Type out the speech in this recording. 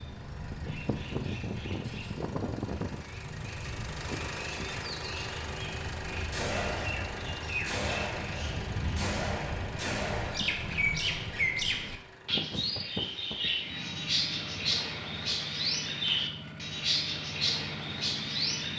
(no speech)